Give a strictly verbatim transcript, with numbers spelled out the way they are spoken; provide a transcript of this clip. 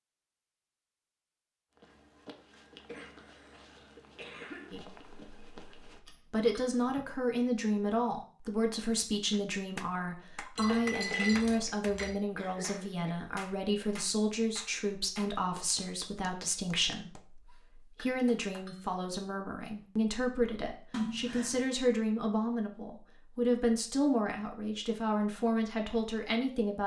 But it does not occur in the dream at all. The words of her speech in the dream are, I and numerous other women and girls of Vienna are ready for the soldiers, troops, and officers without distinction. Here in the dream follows a murmuring. Interpreted it. She considers her dream abominable, would have been still more outraged if our informant had told her anything about